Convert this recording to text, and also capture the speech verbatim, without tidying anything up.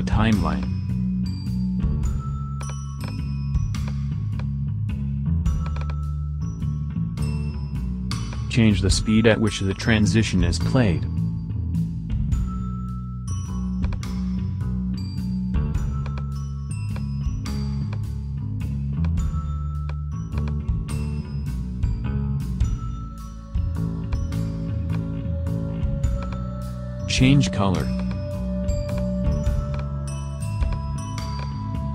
Timeline. Change the speed at which the transition is played. Change color.